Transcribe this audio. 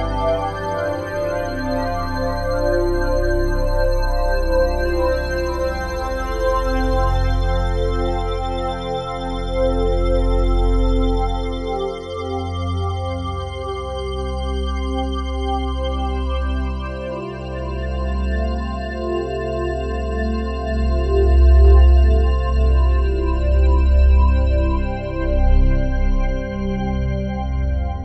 (no speech)